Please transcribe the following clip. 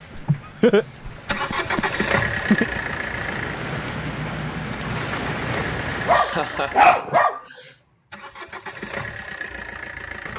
(no speech)